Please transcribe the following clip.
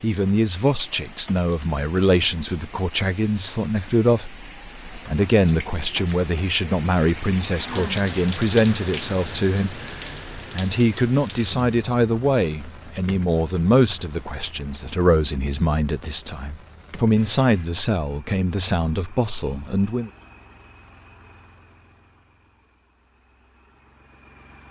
Even the izvostchiks know of my relations with the Korchagins, thought Nekhludov. And again the question whether he should not marry Princess Korchagin presented itself to him, and he could not decide it either way, any more than most of the questions that arose in his mind at this time. From inside the cell came the sound of bustle and women.